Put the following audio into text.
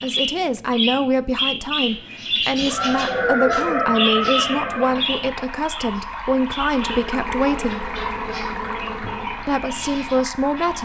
As it is, I know we're behind time, and the Count, I mean, is not one who is accustomed or inclined to be kept waiting. That but seems for a small matter.